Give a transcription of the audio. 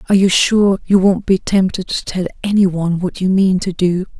Are you sure you won't be tempted to tell anyone what you mean to do?